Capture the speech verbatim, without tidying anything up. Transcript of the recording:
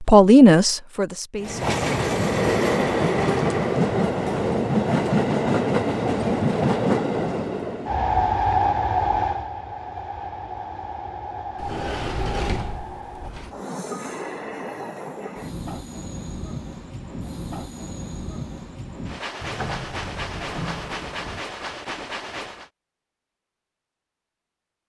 Paulinus for the space.